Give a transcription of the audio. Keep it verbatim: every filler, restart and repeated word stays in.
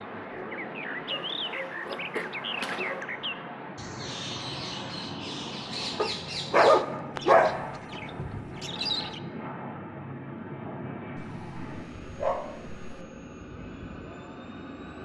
(no speech)